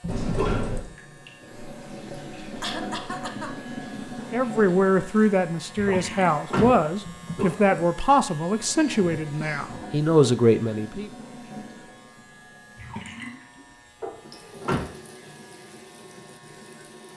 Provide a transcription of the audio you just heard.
Everywhere through that mysterious house was, if that were possible, accentuated now. He knows a great many people.